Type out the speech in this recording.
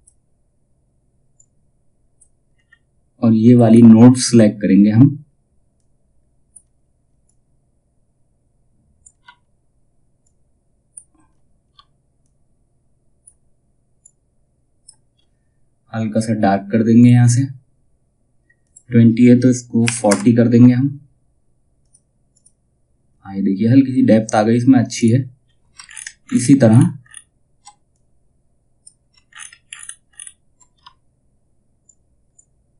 और ये वाली नोड सिलेक्ट करेंगे हम। हल्का सा डार्क कर देंगे, यहां से 20 है तो इसको 40 कर देंगे हम। हाँ ये देखिए हल्की सी डेप्थ आ गई इसमें, अच्छी है। इसी तरह